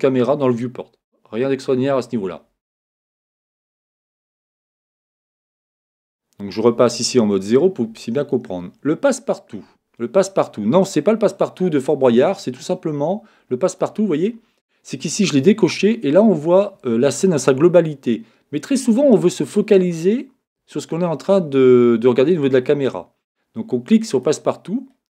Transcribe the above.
caméra dans le viewport. Rien d'extraordinaire à ce niveau-là. Donc je repasse ici en mode 0 pour bien comprendre. Le passe-partout. Le passe-partout. Non, c'est pas le passe-partout de Fort Boyard, c'est tout simplement le passe-partout, vous voyez. C'est qu'ici je l'ai décoché et là on voit la scène dans sa globalité. Mais très souvent on veut se focaliser sur ce qu'on est en train de regarder au niveau de la caméra. Donc on clique sur passe-partout